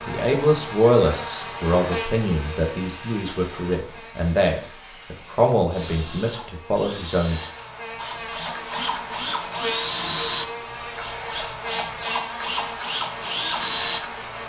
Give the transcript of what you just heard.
The ablest royalists were of opinion that these views were correct, and that, if Cromwell had been permitted to follow his own